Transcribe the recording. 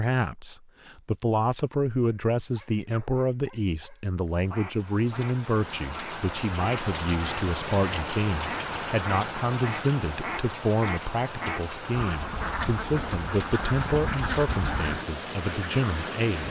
Perhaps the philosopher who addresses the Emperor of the East in the language of reason and virtue, which he might have used to a Spartan king, had not condescended to form a practicable scheme consistent with the temper and circumstances of a degenerate age.